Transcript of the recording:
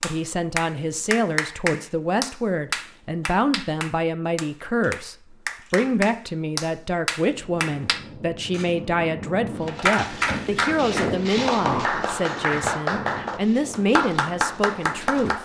But he sent on his sailors towards the westward, and bound them by a mighty curse. Bring back to me that dark witch woman, that she may die a dreadful death. The heroes of the Minuai, said Jason, and this maiden has spoken truth.